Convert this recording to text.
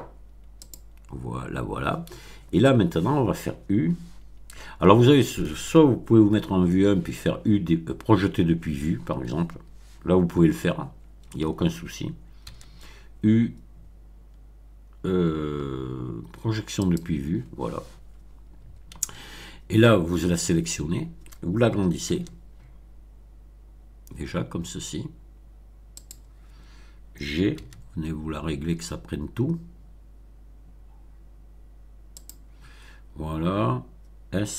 Voilà, voilà. Et là, maintenant, on va faire U. Alors, vous avez, soit vous pouvez vous mettre en vue 1, puis faire U, projeter depuis vue, par exemple. Là, vous pouvez le faire. Il n'y a aucun souci. U, projection depuis vue, voilà. Et là, vous la sélectionnez, vous l'agrandissez. Déjà, comme ceci. G, vous la réglez que ça prenne tout. Voilà. S.